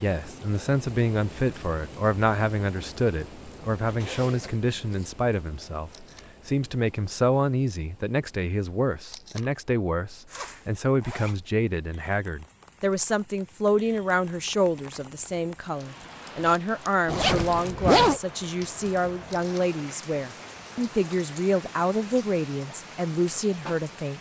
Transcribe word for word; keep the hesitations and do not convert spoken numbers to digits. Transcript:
Yes, in the sense of being unfit for it, or of not having understood it, or of having shown his condition in spite of himself, seems to make him so uneasy that next day he is worse, and next day worse, and so he becomes jaded and haggard. There was something floating around her shoulders of the same color, and on her arms were long gloves such as you see our young ladies wear. Two figures reeled out of the radiance, and Lucian heard a faint